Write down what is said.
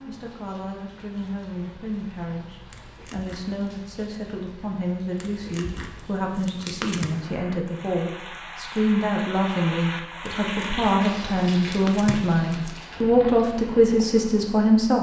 Mr. Carlyle had driven home in a pony carriage, and the snow had so settled upon him that Lucy, who happened to see him as he entered the hall, screamed out laughingly that her papa had turned into a white lion. He walked off to quiz his sisters by himself.